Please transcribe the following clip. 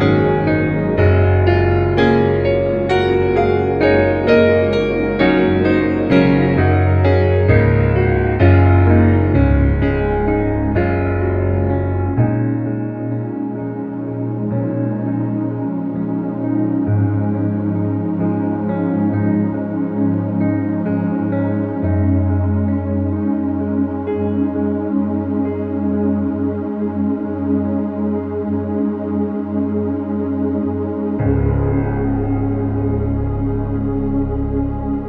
(no speech)